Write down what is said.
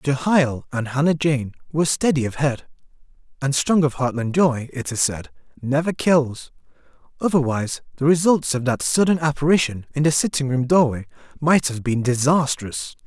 Jehiel and Hannah Jane were steady of head, and strong of heart than joy, it is said, never kills. Otherwise, the results of that sudden apparition in the sitting-room doorway might have been disastrous.